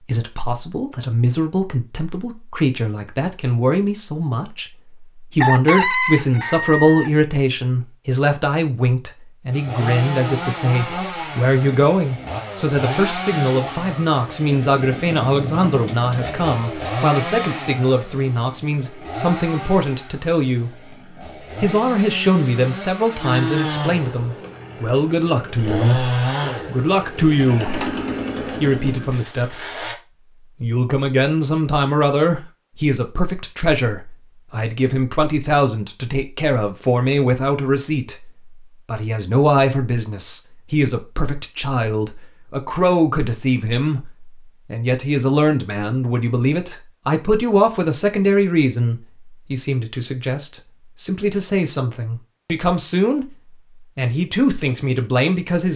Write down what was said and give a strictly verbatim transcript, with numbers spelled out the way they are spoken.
Is it possible that a miserable, contemptible creature like that can worry me so much? He wondered with insufferable irritation. His left eye winked, and he grinned as if to say, "Where are you going?" So that the first signal of five knocks means Agrafena Alexandrovna has come, while the second signal of three knocks means something important to tell you. His honor has shown me them several times and explained them. Well, good luck to you. Good luck to you, he repeated from the steps. You'll come again some time or other. He is a perfect treasure. I'd give him twenty thousand to take care of for me without a receipt. But he has no eye for business. He is a perfect child. A crow could deceive him. And yet he is a learned man, would you believe it? I put you off with a secondary reason, he seemed to suggest. Simply to say something. Will you come soon? And he too thinks me to blame because his